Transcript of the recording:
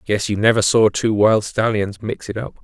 Guess you never saw two wild stallions mix it up.